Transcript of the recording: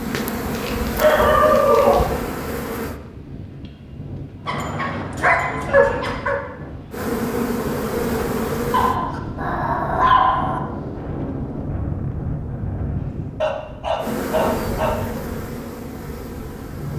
(no speech)